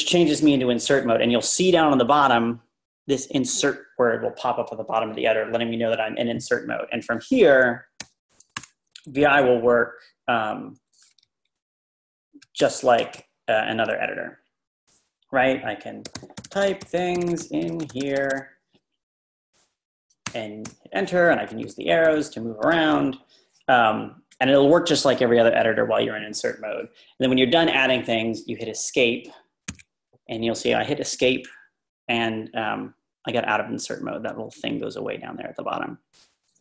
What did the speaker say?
changes me into insert mode. And you'll see down on the bottom, this insert word will pop up at the bottom of the editor, letting me know that I'm in insert mode. And from here, VI will work just like another editor, right? I can type things in here and hit enter, and I can use the arrows to move around. And it'll work just like every other editor while you're in insert mode. And then when you're done adding things, you hit escape, and you'll see I hit escape, and I got out of insert mode. That little thing goes away down there at the bottom.